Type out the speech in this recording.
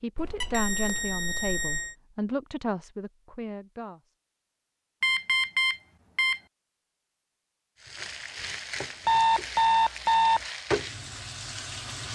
He put it down gently on the table and looked at us with a queer gasp.